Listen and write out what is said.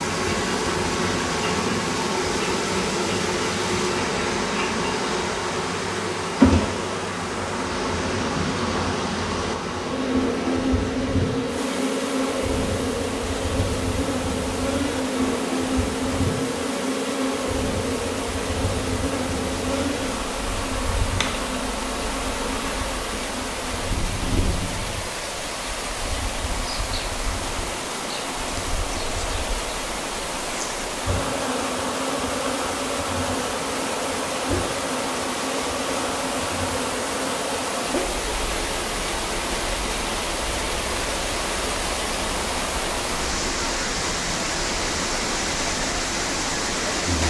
(no speech)